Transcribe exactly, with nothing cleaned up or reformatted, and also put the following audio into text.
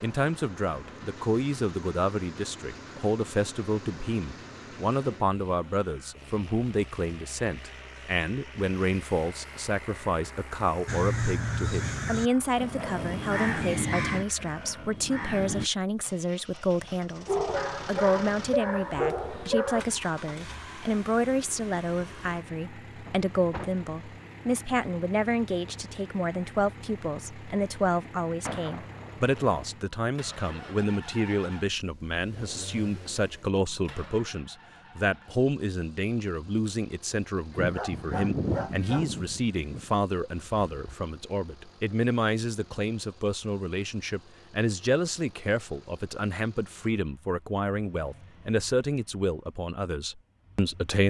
In times of drought, the Koyis of the Godavari district hold a festival to Bhim, one of the Pandava brothers from whom they claim descent, and, when rain falls, sacrifice a cow or a pig to him. On the inside of the cover, held in place by tiny straps, were two pairs of shining scissors with gold handles, a gold-mounted emery bag shaped like a strawberry, an embroidery stiletto of ivory, and a gold thimble. Miss Patton would never engage to take more than twelve pupils, and the twelve always came. But at last, the time has come when the material ambition of man has assumed such colossal proportions that home is in danger of losing its center of gravity for him, and he is receding farther and farther from its orbit. It minimizes the claims of personal relationship and is jealously careful of its unhampered freedom for acquiring wealth and asserting its will upon others. Attain